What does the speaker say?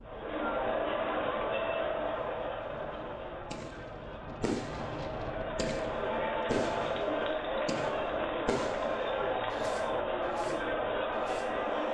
(no speech)